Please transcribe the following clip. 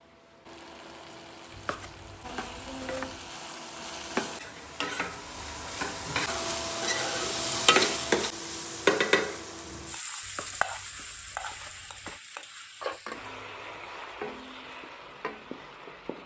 (no speech)